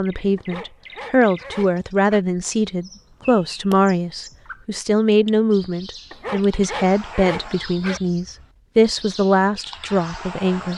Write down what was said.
on the pavement, hurled to earth rather than seated, close to Marius, who still made no movement, and with his head bent between his knees. This was the last drop of anger.